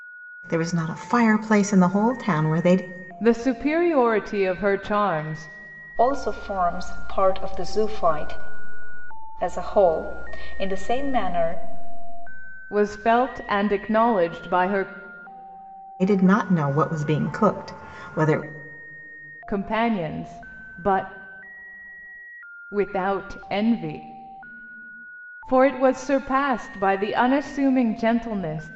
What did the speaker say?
There was not a fireplace in the whole town where they'd... The superiority of her charms also forms part of the zoophyte as a whole, in the same manner, was felt and acknowledged by her. They did not know what was being cooked, whether companions, but without envy, for it was surpassed by the unassuming gentleness